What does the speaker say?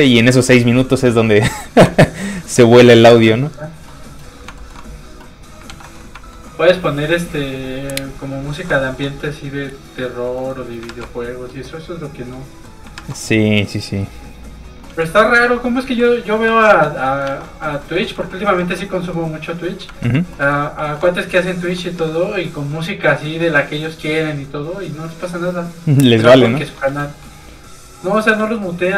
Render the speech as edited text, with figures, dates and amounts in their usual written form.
Y en esos 6 minutos es donde se vuela el audio, ¿no? Puedes poner como música de ambiente así de terror o de videojuegos y eso es lo que no. Sí. Pero está raro, ¿cómo es que yo veo a Twitch? Porque últimamente sí consumo mucho Twitch. A cuates que hacen Twitch y todo, y con música así de la que ellos quieren y todo, y no les pasa nada. Les vale, ¿no? Su canal. No, o sea, no los mutean.